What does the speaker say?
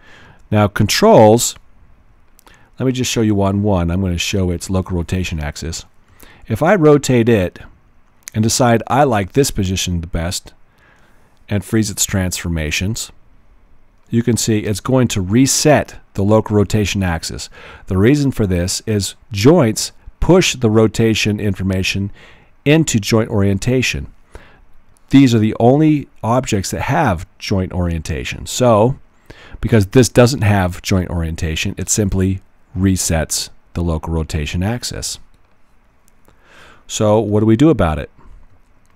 Now controls, let me just show you on one. I'm going to show its local rotation axis. If I rotate it and decide I like this position the best and freeze its transformations, you can see it's going to reset the local rotation axis. The reason for this is joints push the rotation information into joint orientation. These are the only objects that have joint orientation. So, because this doesn't have joint orientation, it simply resets the local rotation axis. So what do we do about it?